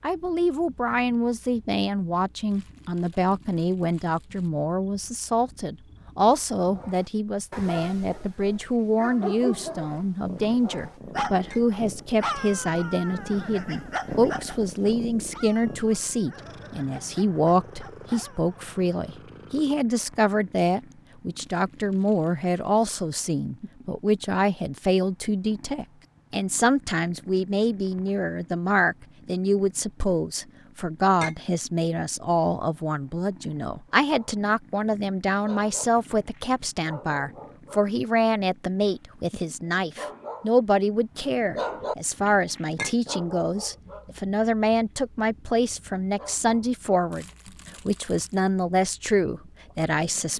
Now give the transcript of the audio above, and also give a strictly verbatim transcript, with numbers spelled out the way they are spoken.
I believe O'Brien was the man watching on the balcony when Doctor Moore was assaulted. Also, that he was the man at the bridge who warned you, Stone, of danger, but who has kept his identity hidden. Oakes was leading Skinner to a seat, and as he walked, he spoke freely. He had discovered that, which Doctor Moore had also seen, but which I had failed to detect. And sometimes we may be nearer the mark than you would suppose, for God has made us all of one blood, you know. I had to knock one of them down myself with a capstan bar, for he ran at the mate with his knife. Nobody would care, as far as my teaching goes, if another man took my place from next Sunday forward, which was none the less true that I suspected.